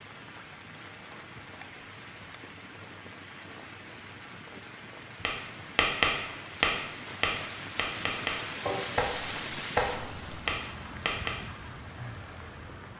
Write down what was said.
(no speech)